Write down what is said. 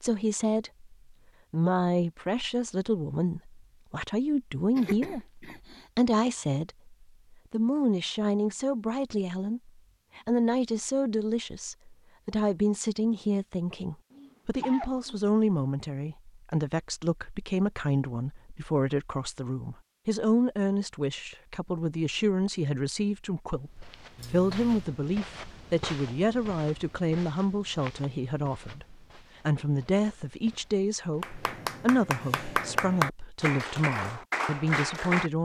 so he said, "My precious little woman, what are you doing here?" And I said, "The moon is shining so brightly, Alan, and the night is so delicious that I have been sitting here thinking." But the impulse was only momentary, and the vexed look became a kind one before it had crossed the room. His own earnest wish, coupled with the assurance he had received from Quilp, filled him with the belief that she would yet arrive to claim the humble shelter he had offered, and from the death of each day's hope, another hope sprung up to live tomorrow. He had been disappointed